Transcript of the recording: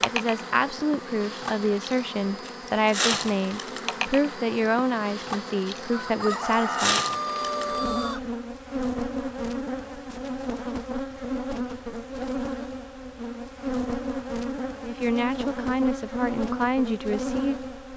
I possess absolute proof of the assertion that I have just made, proof that your own eyes can see, proof that would satisfy you." "And if your natural kindness of heart inclines you to receive